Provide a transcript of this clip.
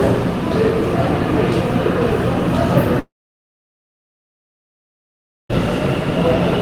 (no speech)